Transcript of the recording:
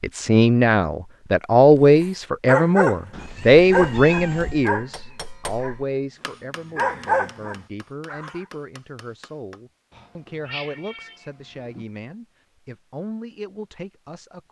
It seemed now that always, forevermore, they would ring in her ears. Always, forevermore, they would burn deeper and deeper into her soul. "Don't care how it looks," said the Shaggy Man, "if only it will take us a